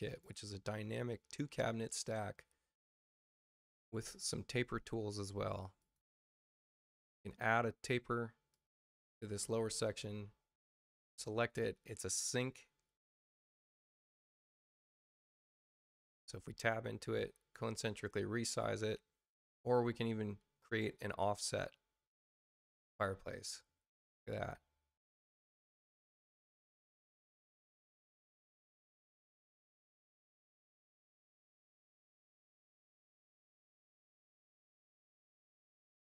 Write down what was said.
kit, which is a dynamic 2-cabinet stack with some taper tools as well. You can add a taper to this lower section, select it, it's a sync. So if we tab into it, concentrically resize it, or we can even create an offset fireplace. Look at that.